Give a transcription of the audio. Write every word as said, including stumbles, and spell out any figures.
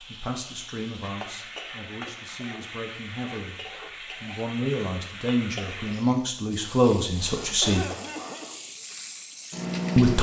He passed a stream of ice, over which the sea was breaking heavily, and one realised the danger of being amongst loose floes in such a sea. With